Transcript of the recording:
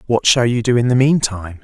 What shall you do in the meantime?